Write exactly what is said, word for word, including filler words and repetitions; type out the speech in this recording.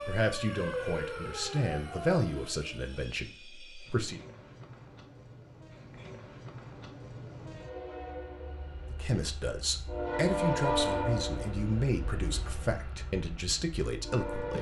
Perhaps you don't quite understand the value of such an invention. Proceed. The chemist does. Add a few drops of reason and you may produce a fact, and gesticulate eloquently.